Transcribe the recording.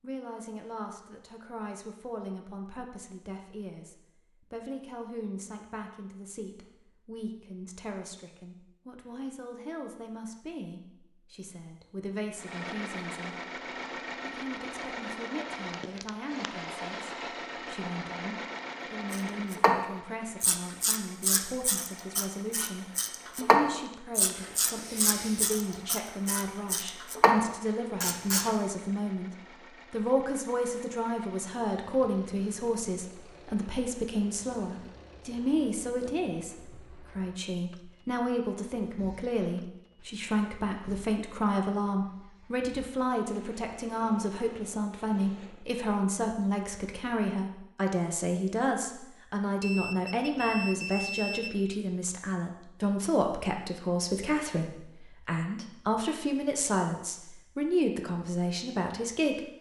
Realizing at last that her cries were falling upon purposely deaf ears, Beverly Calhoun sank back into the seat, weak and terror-stricken. "What wise old hills they must be," she said, with evasive enthusiasm. "I cannot expect me to admit, however, that I am the princess," she went on, almost only to impress upon Aunt Fanny the importance of his resolution. Even as she prayed that something might intervene to check the mad rush, and to deliver her from the horrors of the moment, the raucous voice of the driver was heard calling to his horses, and the pace became slower. "Dear me, so it is," cried she, now able to think more clearly. She shrank back with a faint cry of alarm, ready to fly to the protecting arms of hopeless Aunt Fanny, if her uncertain legs could carry her. "I dare say he does, and I do not know any man who is a better judge of beauty than Mr. Allen. John Thorpe kept, of course, with Catherine, and, after a few minutes' silence, renewed the conversation about his gig.